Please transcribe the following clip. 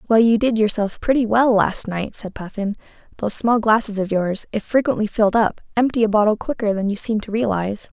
"Well, you did yourself pretty well last night," said Puffin. "Those small glasses of yours, if frequently filled up, empty a bottle quicker than you seem to realize."